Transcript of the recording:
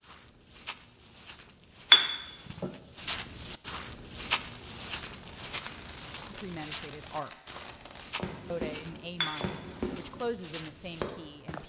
Premeditated art. Coda in A minor, which closes in the same key and